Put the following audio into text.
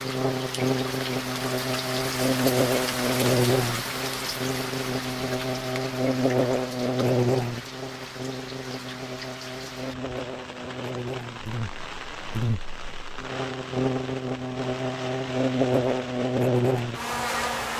(no speech)